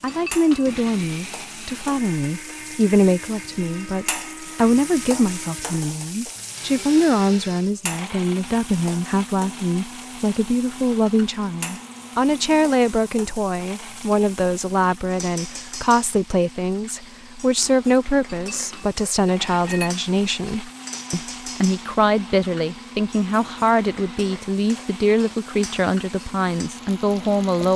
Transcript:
I'd like men to adore me, to flatter me, even to make love to me, but I would never give myself to any man. She flung her arms around his neck and looked up at him, half laughing, like a beautiful, loving child. On a chair lay a broken toy, one of those elaborate and costly playthings which serve no purpose but to stun a child's imagination. And he cried bitterly, thinking how hard it would be to leave the dear little creature under the pines and go home alone.